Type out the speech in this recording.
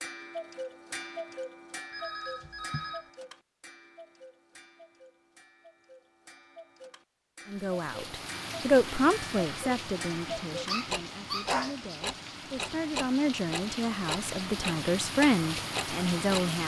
And go out. Godot promptly accepted the invitation, and after during the day, they started on their journey to the house of the tiger's friend and his own house.